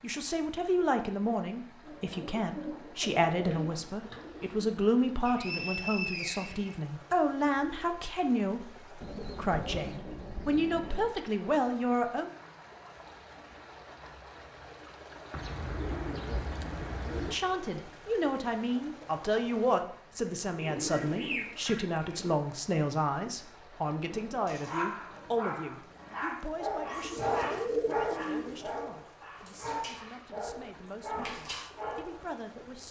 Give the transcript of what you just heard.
You shall say whatever you like in the morning, if you can," she added in a whisper. It was a gloomy party that went home through the soft evening. "Oh, Lamb, how can you?" cried Jane, "when you know perfectly well you're enchanted. You know what I mean." "I'll tell you what," said the Psammead suddenly, shooting out its long snail's eyes, "I'm getting tired of you, all of you. You boys might wish as much as they wished hard, for the sight was enough to dismay the most wicked. If we brother that were